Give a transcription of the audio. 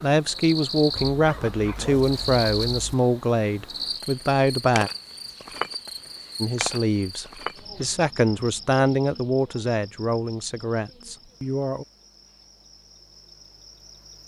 Laevsky was walking rapidly to and fro in the small glade, with bowed back in his sleeves. His seconds were standing at the water's edge rolling cigarettes. "You are